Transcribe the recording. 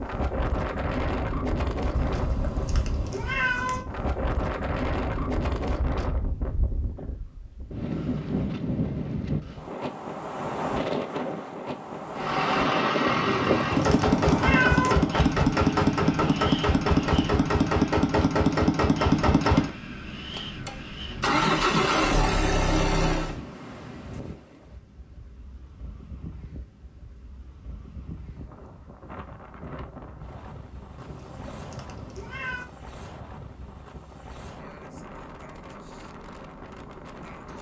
(no speech)